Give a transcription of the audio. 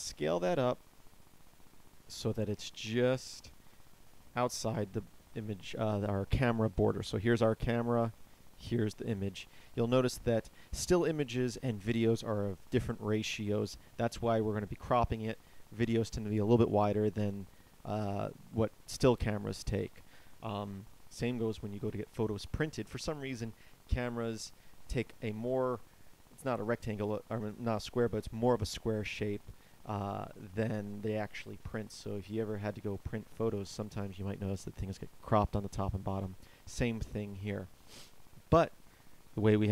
scale that up so that it's just outside the image, our camera border. So here's our camera, here's the image. You'll notice that still images and videos are of different ratios. That's why we're going to be cropping it. Videos tend to be a little bit wider than what still cameras take. Same goes when you go to get photos printed. For some reason, cameras take a more, it's not a rectangle, or not a square, but it's more of a square shape than they actually print. So if you ever had to go print photos, sometimes you might notice that things get cropped on the top and bottom. Same thing here. But the way we